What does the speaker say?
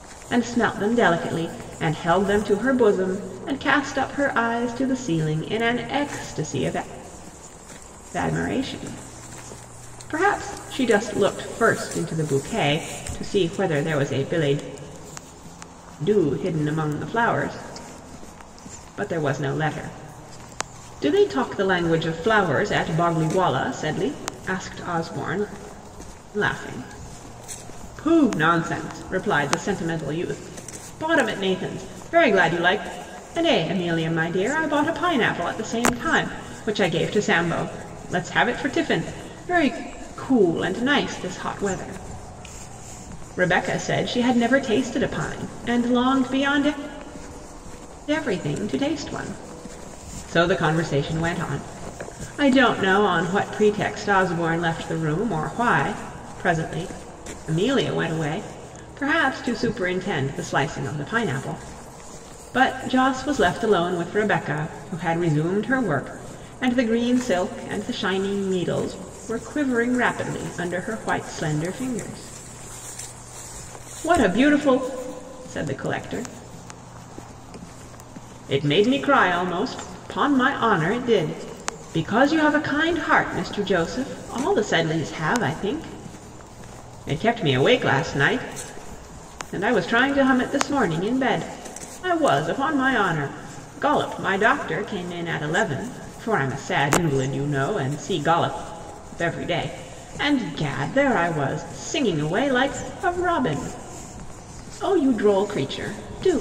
and smelt them delicately, and held them to her bosom, and cast up her eyes to the ceiling in an ecstasy of admiration. Perhaps she just looked first into the bouquet to see whether there was a billet doux hidden among the flowers. But there was no letter. "Do they talk the language of flowers at Bogley-Wollah, Sedley?" asked Osborne, laughing. "Pooh, nonsense," replied the sentimental youth. "Bought 'em at Nathan's. Very glad you like. And Amelia, my dear, I bought a pineapple at the same time, which I gave to Sambo. Let's have it for tiffin. Very cool and nice this hot weather." Rebecca said she had never tasted a pine, and longed beyond everything to taste one. So the conversation went on. I don't know on what pretext Osborne left the room, or why. Presently Amelia went away, perhaps to superintend the slicing of the pineapple. But Joss was left alone with Rebecca, who had resumed her work, and the green silk and the shining needles were quivering rapidly under her white slender fingers. "What a beautiful—" said the collector. "It made me cry almost. Upon my honor it did. Because you have a kind heart, Mr. Joseph. All the Sedleys have, I think. It kept me awake last night, and I was trying to hum it this morning in bed. I was, upon my honor. Gollop, my doctor, came in at 11, for I'm a sad invalid, you know, and see Gollop every day. And gad, there I was, singing away like a robin. Oh, you droll creature, do